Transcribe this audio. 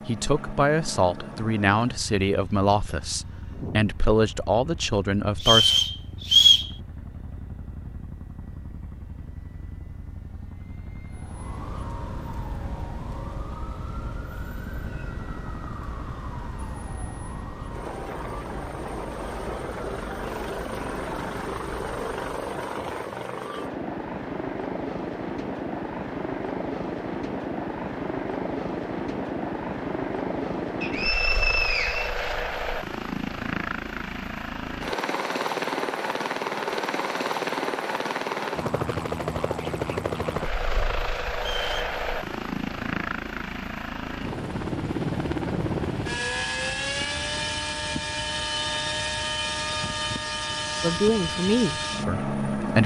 he took by assault the renowned city of Melathus, and pillaged all the children of Tharsis. Of doing for me.